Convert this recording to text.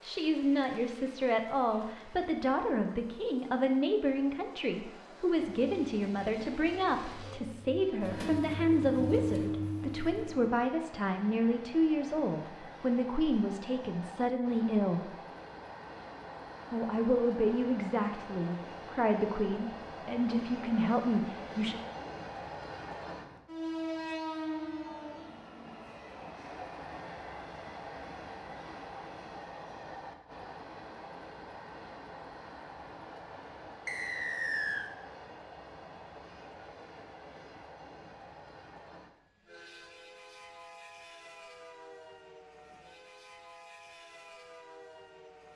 She is not your sister at all, but the daughter of the king of a neighboring country, who was given to your mother to bring up, to save her from the hands of a wizard." The twins were by this time nearly 2 years old, when the queen was taken suddenly ill. "Oh, I will obey you exactly," cried the queen, "and if you can help me, you should..."